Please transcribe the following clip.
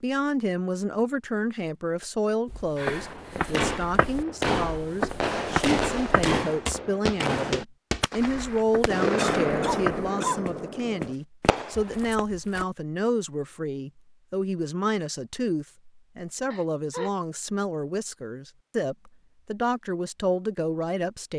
Beyond him was an overturned hamper of soiled clothes, with stockings, collars, sheets, and petticoats spilling out of it. In his roll down the stairs he had lost some of the candy, so that now his mouth and nose were free, though he was minus a tooth and several of his long smeller whiskers. The doctor was told to go right upstairs.